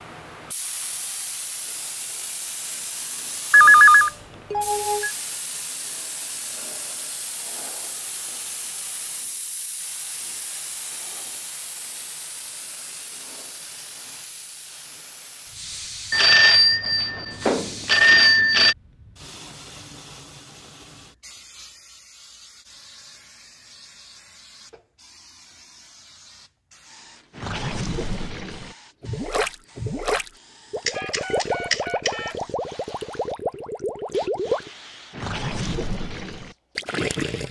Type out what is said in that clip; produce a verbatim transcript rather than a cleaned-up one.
(no speech)